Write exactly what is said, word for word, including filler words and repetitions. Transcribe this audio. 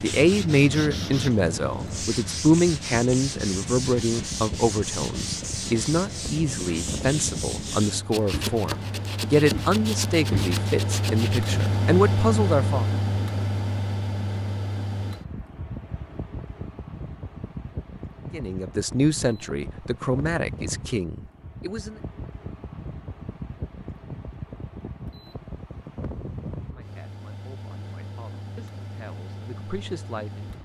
The A major intermezzo, with its booming cannons and reverberating of overtones, is not easily defensible on the score of form, yet it unmistakably fits in the picture. And what puzzled our father beginning of this new century, the chromatic is king. It was in my head, my whole body might follow. This tells the capricious life